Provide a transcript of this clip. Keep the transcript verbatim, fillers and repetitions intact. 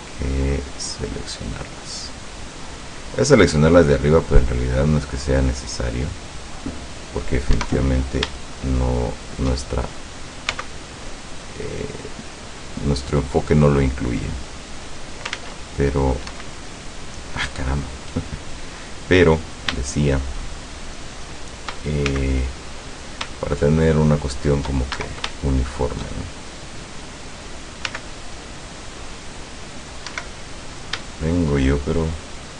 que seleccionarlas. Voy a seleccionarlas de arriba, pero en realidad no es que sea necesario, porque definitivamente no nuestra eh, nuestro enfoque no lo incluye. Pero ah caramba pero decía eh, para tener una cuestión como que uniforme, ¿no? Vengo yo, pero